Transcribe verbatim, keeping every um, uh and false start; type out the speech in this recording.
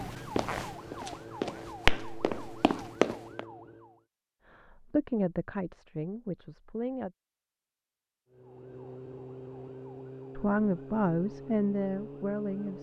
Looking at the kite string, which was pulling at twang of bows and the whirling of